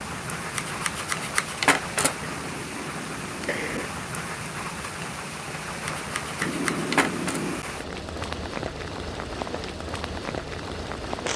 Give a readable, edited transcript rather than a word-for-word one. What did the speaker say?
(no speech)